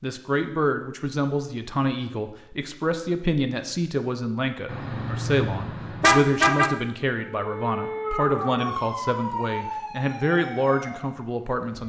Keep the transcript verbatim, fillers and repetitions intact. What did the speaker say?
This great bird, which resembles the Etana eagle, expressed the opinion that Sita was in Lanka, or Ceylon, whither she must have been carried by Ravana, part of London called Seventh Way, and had very large and comfortable apartments on